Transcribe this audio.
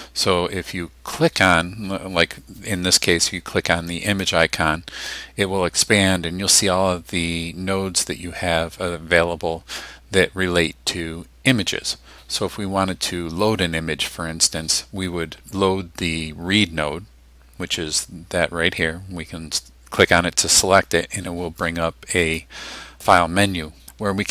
So if you click on, like in this case, you click on the image icon, it will expand and you'll see all of the nodes that you have available that relate to images. So if we wanted to load an image, for instance, we would load the read node, which is that right here. We can click on it to select it and it will bring up a file menu where we